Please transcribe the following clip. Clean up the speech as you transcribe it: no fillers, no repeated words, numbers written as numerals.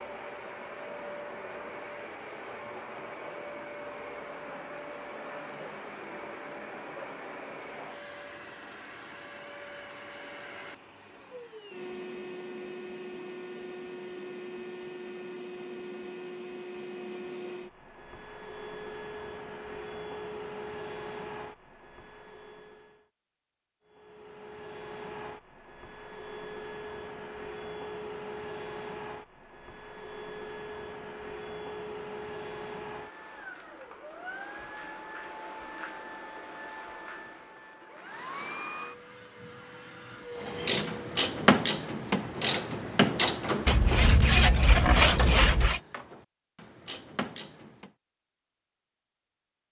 (no speech)